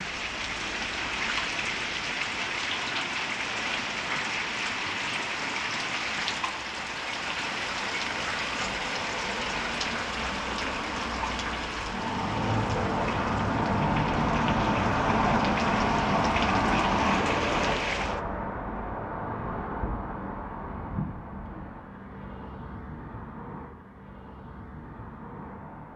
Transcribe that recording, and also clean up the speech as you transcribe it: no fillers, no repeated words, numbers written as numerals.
(no speech)